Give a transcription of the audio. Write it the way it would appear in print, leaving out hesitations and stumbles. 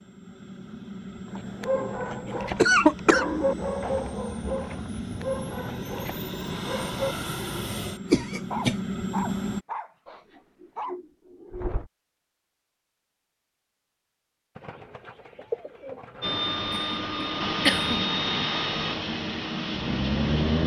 (no speech)